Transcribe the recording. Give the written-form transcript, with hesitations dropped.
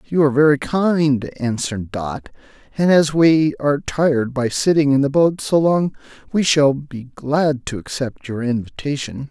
"You are very kind," answered Dot, "and as we are tired by sitting in the boat so long, we shall be glad to accept your invitation."